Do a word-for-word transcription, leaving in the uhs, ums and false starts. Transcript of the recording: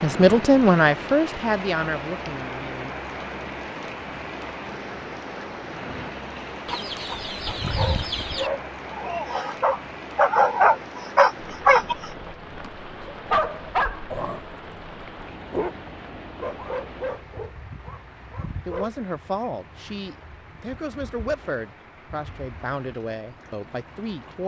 Miss Middleton, when I first had the honor of looking at you... It wasn't her fault. She... There goes Mister Whitford. Crossjay bounded away. Oh, by three quarters.